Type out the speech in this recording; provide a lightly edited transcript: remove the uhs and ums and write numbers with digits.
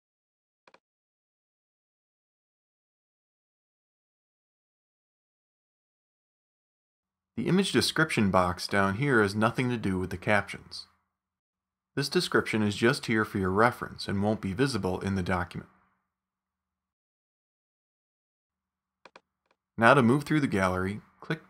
The image description box down here has nothing to do with the captions. This description is just here for your reference and won't be visible in the document. Now to move through the gallery, click